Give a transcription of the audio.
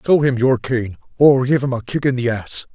Tell him you're keen, or give him a kick in the ass.